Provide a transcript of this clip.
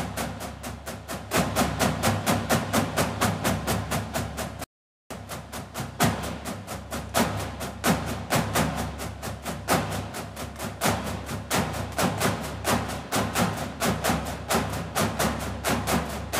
(no speech)